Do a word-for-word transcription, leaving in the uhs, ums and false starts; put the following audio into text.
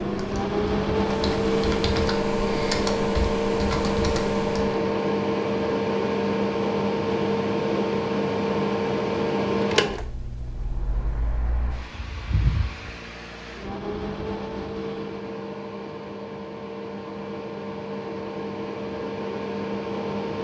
(no speech)